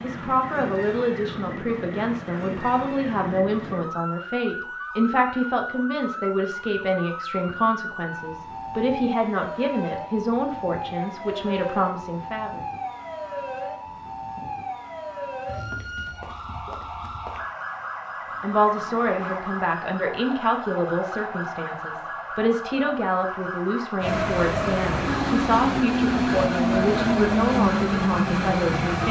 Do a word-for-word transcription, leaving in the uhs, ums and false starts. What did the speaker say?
His proffer of a little additional proof against them would probably have no influence on their fate. In fact, he felt convinced they would escape any extreme consequences. But if he had not given it, his own fortunes, which made a promising fabric. And Baldassare had come back under incalculable circumstances. But as Tito galloped with a loose rein towards Siena, he saw a future before him in which he would no longer be haunted by those new